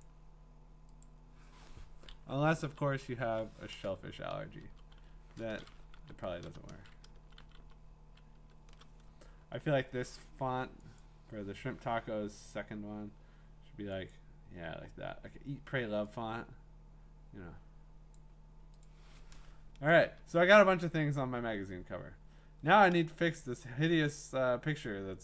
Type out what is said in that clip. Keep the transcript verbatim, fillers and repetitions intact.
Unless, of course, you have a shellfish allergy. Then it probably doesn't work. I feel like this font for the shrimp tacos second one should be like, yeah, like that. Like an Eat, Pray, Love font. You know. Alright, so I got a bunch of things on my magazine cover. Now I need to fix this hideous uh, picture that's